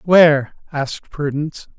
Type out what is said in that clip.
"Where?" asked Prudence.